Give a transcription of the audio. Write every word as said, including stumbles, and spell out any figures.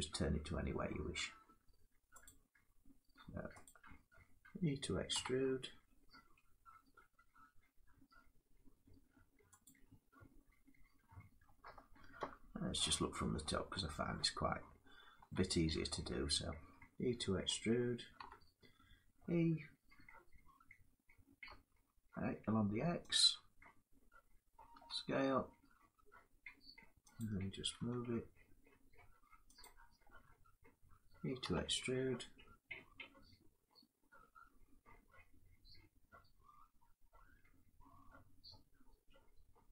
Just turn it to any way you wish. So, need to extrude. Let's just look from the top because I find it's quite a bit easier to do. So E to extrude, E, right, along the X, scale, and then just move it. E to extrude,